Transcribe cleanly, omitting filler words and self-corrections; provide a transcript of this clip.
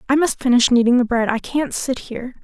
I must finish kneading the bread. I can't sit here.